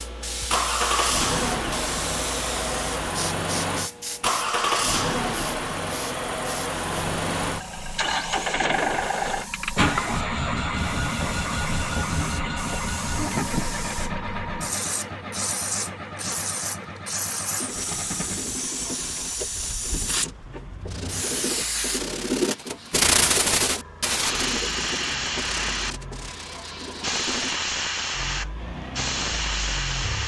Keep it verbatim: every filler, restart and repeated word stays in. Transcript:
(no speech)